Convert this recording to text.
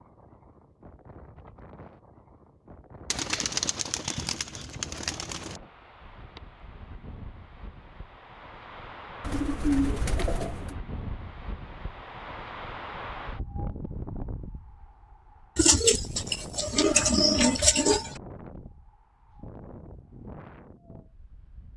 (no speech)